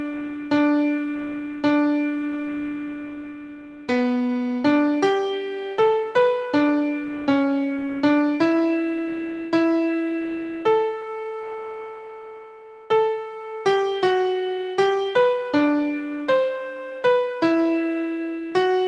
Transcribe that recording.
(no speech)